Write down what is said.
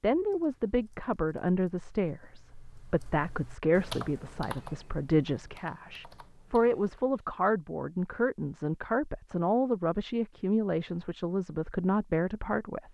Then there was the big cupboard under the stairs, but that could scarcely be the site of this prodigious cache, for it was full of cardboard and curtains and carpets and all the rubbishy accumulations which Elizabeth could not bear to part with.